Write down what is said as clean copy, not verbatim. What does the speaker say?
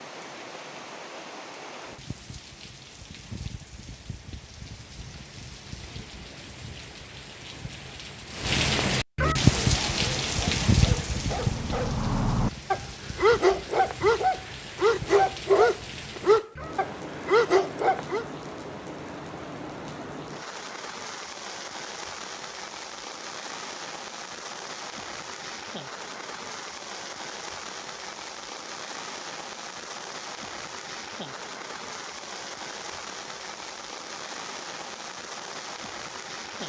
(no speech)